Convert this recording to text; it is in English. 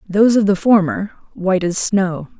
Those of the former, white as snow,